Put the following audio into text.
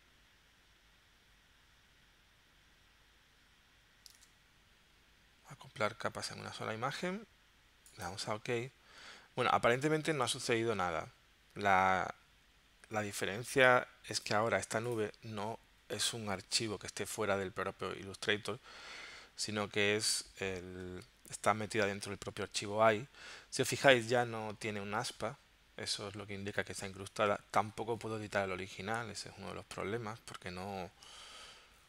Acoplar capas en una sola imagen. Le damos a OK. Bueno, aparentemente no ha sucedido nada. La diferencia es que ahora esta nube no es un archivo que esté fuera del propio Illustrator, sino que está metida dentro del propio archivo AI. Si os fijáis, ya no tiene un aspa, eso es lo que indica que está incrustada. Tampoco puedo editar el original, ese es uno de los problemas, porque no